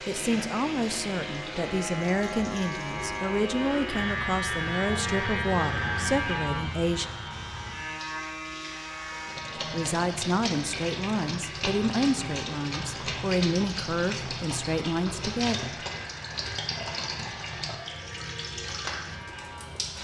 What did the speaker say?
It seems almost certain that these American Indians originally came across the narrow strip of water separating Asia. Resides not in straight lines, but in unstraight lines, or in many curved and straight lines together.